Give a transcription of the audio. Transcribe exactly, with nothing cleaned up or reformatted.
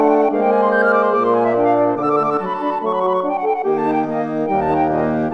(no speech)